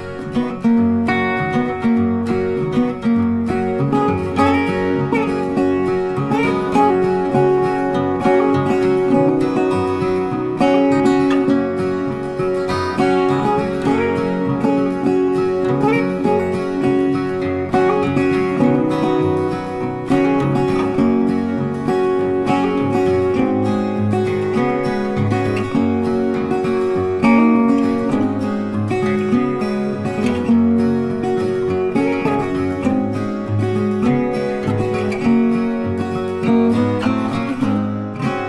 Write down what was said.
(no speech)